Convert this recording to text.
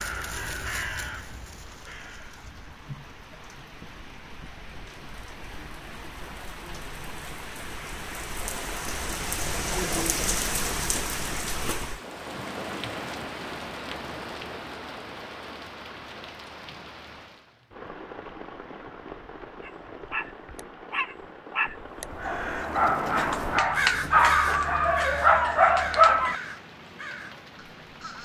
(no speech)